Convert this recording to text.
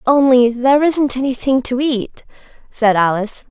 "Only there isn't anything to eat," said Alice.